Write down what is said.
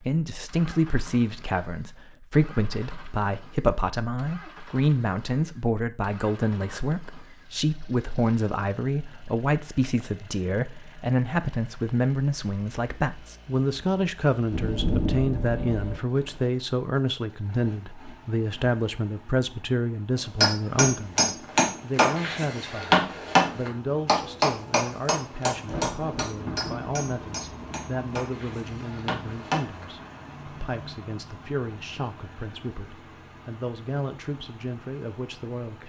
indistinctly perceived caverns frequented by hippopotami, green mountains bordered by golden lacework, sheep with horns of ivory, a white species of deer, and inhabitants with membranous wings like bats. When the Scottish Covenanters obtained that end for which they so earnestly contended, the establishment of Presbyterian discipline in their own country, they were not satisfied, but indulged still in an ardent passion for propagating by all methods that mode of religion in the neighboring kingdoms. Pikes against the furious shock of Prince Rupert, and those gallant troops of gentry of which the royal